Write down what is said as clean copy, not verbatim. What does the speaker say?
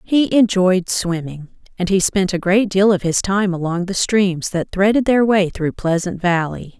He enjoyed swimming, and he spent a great deal of his time along the streams that threaded their way through Pleasant Valley.